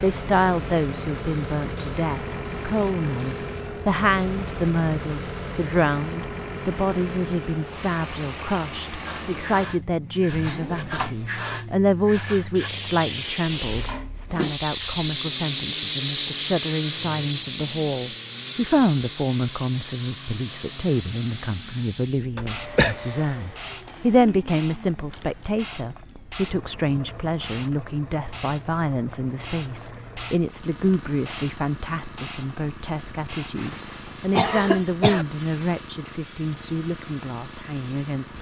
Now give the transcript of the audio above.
They styled those who have been burnt to death coalmen, the hanged, the murdered, the drowned, the bodies as had been stabbed or crushed, excited their jeering vivacity, and their voices, which slightly trembled, stammered out comical sentences amidst the shuddering silence of the hall. We found the former commissary of police at table in the company of Olivia and Suzanne. He then became a simple spectator, who took strange pleasure in looking death by violence in the face, in its lugubriously fantastic and grotesque attitudes, and examined the wound in a wretched 15-sou looking-glass hanging against